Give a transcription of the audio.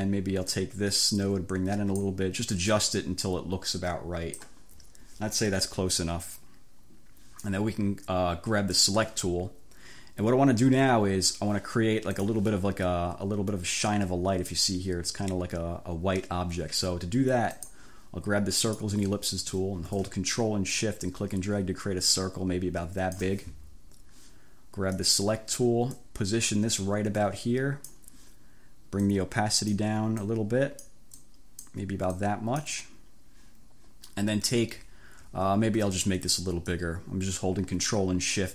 And maybe I'll take this node, bring that in a little bit, just adjust it until it looks about right. I'd say that's close enough. And then we can grab the select tool. And what I want to do now is I want to create like a little bit of a shine of a light. If you see here, it's kind of like a white object. So to do that, I'll grab the circles and ellipses tool and hold Control and Shift and click and drag to create a circle maybe about that big. Grab the select tool, position this right about here. Bring the opacity down a little bit, maybe about that much. And then take, maybe I'll just make this a little bigger. I'm just holding Control and Shift